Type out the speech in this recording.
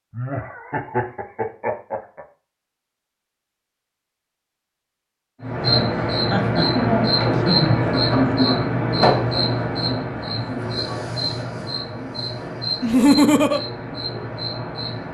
(no speech)